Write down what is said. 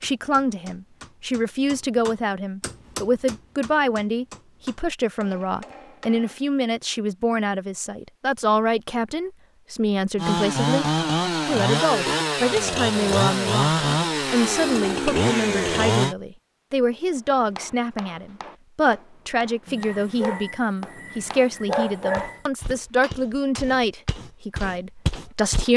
She clung to him. She refused to go without him. But with a "Goodbye, Wendy," he pushed her from the rock, and in a few minutes she was borne out of his sight. "That's all right, Captain," Smee answered complacently. He let her go. By this time they were on the rock, and suddenly Hook remembered Tiger Lily. They were his dogs snapping at him. But, tragic figure though he had become, he scarcely heeded them. "Once this dark lagoon tonight," he cried. "Dost hear